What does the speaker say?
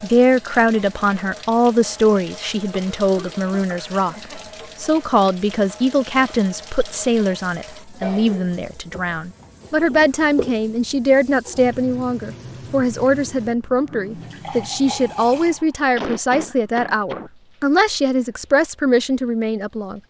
There crowded upon her all the stories she had been told of Marooner's Rock, so called because evil captains put sailors on it and leave them there to drown. But her bedtime came, and she dared not stay up any longer, for his orders had been peremptory, that she should always retire precisely at that hour, unless she had his express permission to remain up long.